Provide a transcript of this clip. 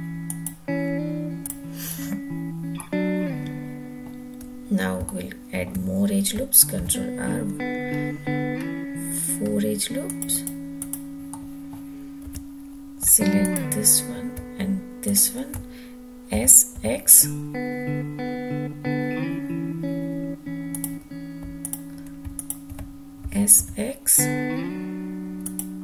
Now we'll add more edge loops. Ctrl R, 4 edge loops. Select this one and this one as X.